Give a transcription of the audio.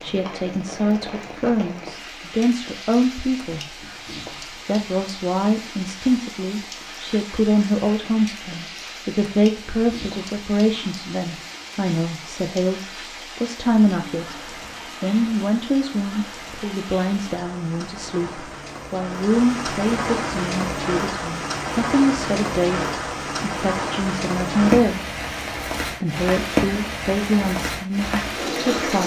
She had taken sides with crones against her own people. That was why, instinctively, she had put on her old homespun, with the vague purpose of reparations. Then, "I know," said Hale. "It was time enough yet." Then he went to his room, pulled the blinds down and went to sleep, while Room played with Tina through the time. Nothing was said of Dave. In fact, Jean said nothing at all, and Hale, too, vaguely understanding, stood quiet.